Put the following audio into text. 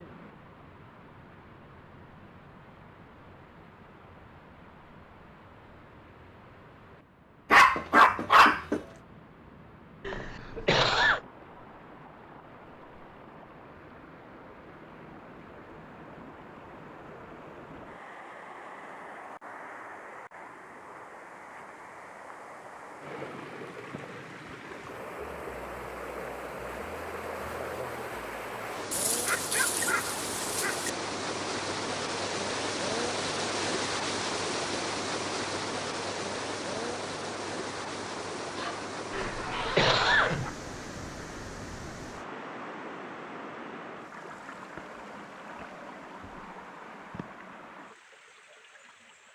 (no speech)